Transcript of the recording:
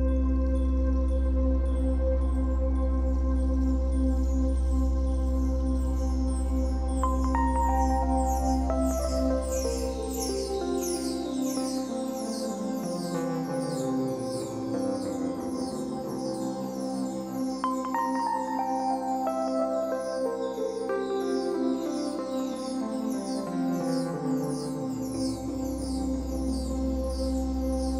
(no speech)